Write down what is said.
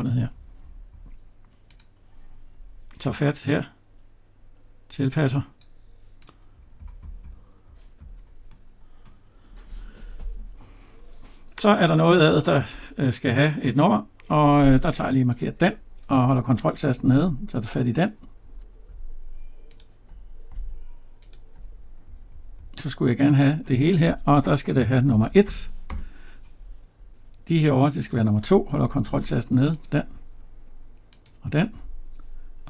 her. Tager fat her. Tilpasser. Så er der noget af der skal have et nummer, og der tager jeg lige markeret den, og holder kontroltasten nede, tager fat i den. Så skulle jeg gerne have det hele her, og der skal det have nummer 1. De her over, det skal være nummer 2, holder kontroltasten nede, den og den.